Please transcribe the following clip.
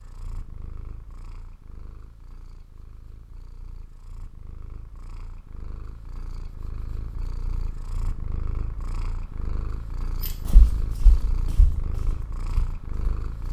(no speech)